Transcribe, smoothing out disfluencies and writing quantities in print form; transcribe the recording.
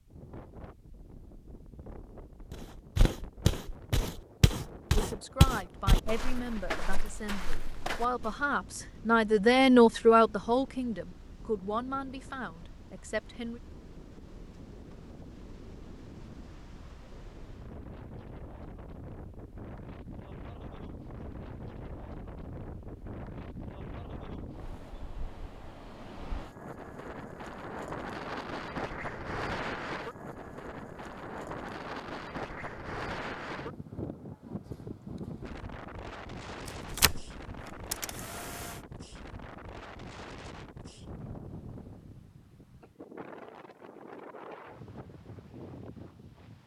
was subscribed by every member of that assembly, while perhaps neither there nor throughout the whole kingdom could one man be found except Henry.